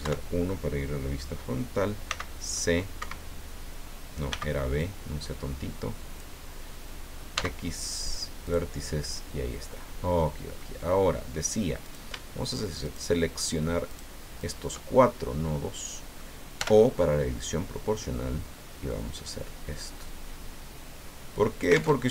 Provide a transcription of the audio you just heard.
1 para ir a la vista frontal. C, no, era B, no sea tontito. X, vértices, y ahí está. Ok. Ahora decía, vamos a seleccionar estos 4 nodos, o para la división proporcional, y vamos a hacer esto. ¿Por qué? Porque